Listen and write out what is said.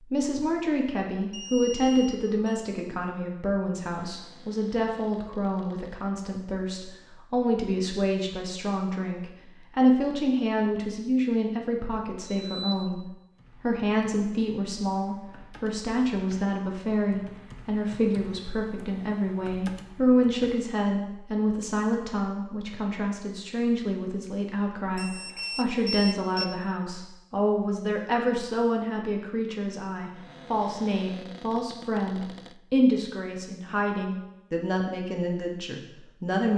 Mrs. Marjorie Keppie, who attended to the domestic economy of Berwin's house, was a deaf old crone with a constant thirst, only to be assuaged by strong drink, and a filching hand which was usually in every pocket save her own. Her hands and feet were small, her stature was that of a fairy, and her figure was perfect in every way. Berwin shook his head, and with a silent tongue, which contrasted strangely with his late outcry, ushered Denzil out of the house. Oh, was there ever so unhappy a creature as I? False knave, false friend, in disgrace, in hiding. Did not make an indenture, not a